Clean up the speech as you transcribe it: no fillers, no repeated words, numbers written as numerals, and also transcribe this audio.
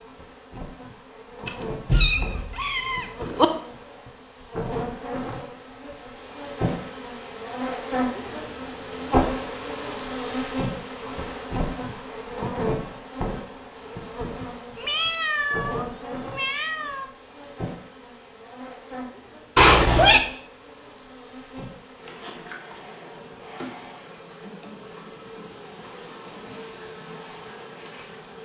(no speech)